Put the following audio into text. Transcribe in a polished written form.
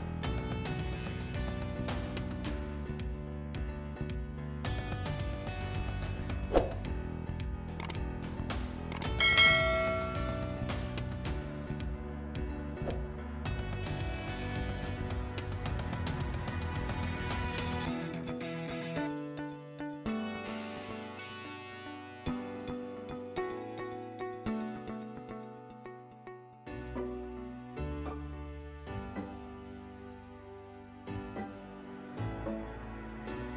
(no speech)